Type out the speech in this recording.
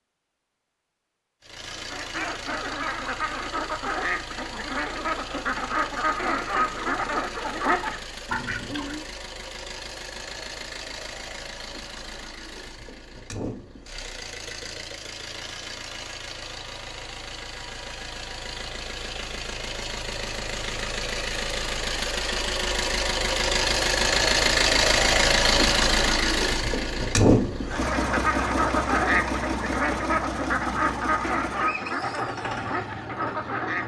(no speech)